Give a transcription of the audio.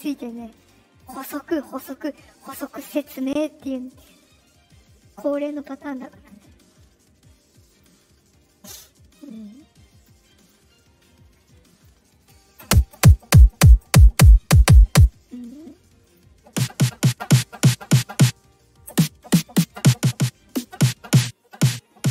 ついてね、補足説明っていう恒例のパターンだからね。